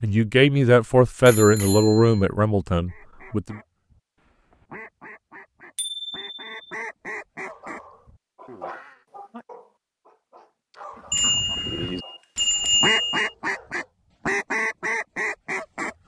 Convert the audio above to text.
And you gave me that 4th feather in the little room at Rembleton with the...